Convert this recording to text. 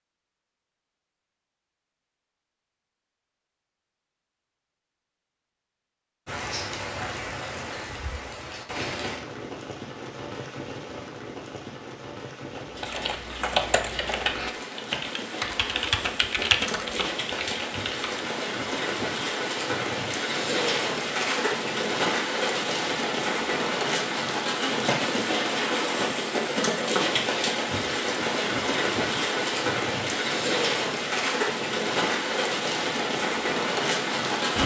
(no speech)